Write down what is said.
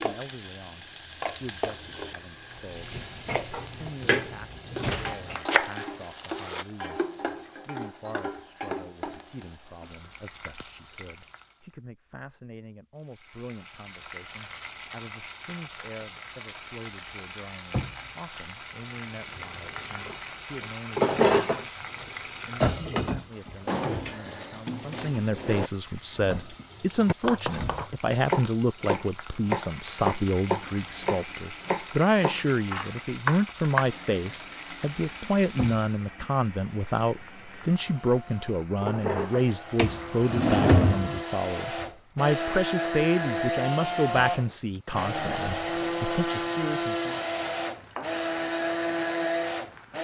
an elderly aunt who objected to having it sold. Henry attacked the door and passed off the hallelujah, leaving Clara to struggle with the heating problem as best she could. She could make fascinating and almost brilliant conversation out of the finished air that ever floated to her drawing room. Often, Amory met Ronald, and she had known his and looking intently at them, found something in their faces which said, "It's unfortunate if I happen to look like what pleased some soppy old Greek sculptors, but I assure you that if it weren't for my face, I'd be a quiet nun in the convent without..." Then she broke into a run, and her raised voice floated back to him as he followed. "My precious babies, which I must go back and see constantly. It's such a serious